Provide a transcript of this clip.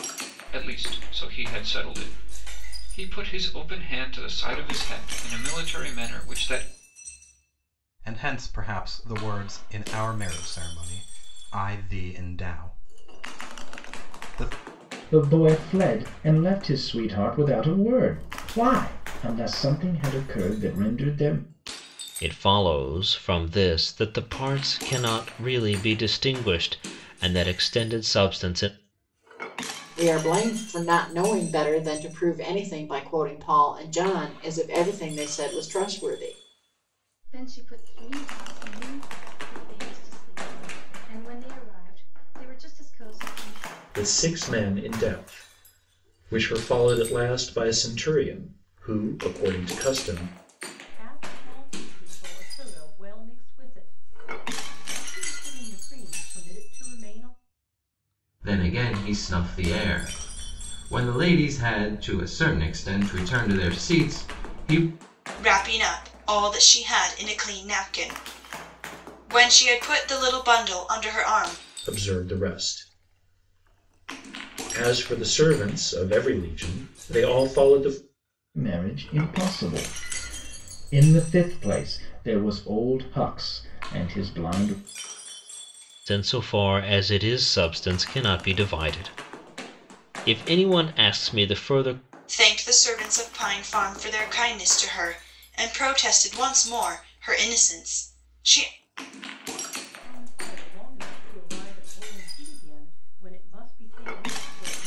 At least, so he had settled it. He put his open hand to the side of his head in a military manner which that... And hence, perhaps, the words, in our marriage ceremony, I thee endow. The boy fled and left his sweetheart without a word. Why? Unless something had occurred that rendered them... It follows from this that the parts cannot really be distinguished, and that extended substance... We are blamed for not knowing better than to prove anything by quoting Paul and John as if everything they said was trustworthy. Then she put 3 pots in room that they used to sleep in, and when they arrived, they were just as cozy. The 6 men in depth, which were followed at last by a centurion, who, according to custom, Then again he snuffed the air. When the ladies had, to a certain extent, returned to their seats, he... wrapping up all that she had in a clean napkin. When she had put the little bundle under her arm, observed the rest. As for the servants of every legion, they all followed the... Marriage impossible. In the 5th place, there was old Hux and his blind... insofar as it is substance cannot be divided. If anyone asks me the further... Thanked the servants of Pine Farm for their kindness to her, and protested once more her innocence. She...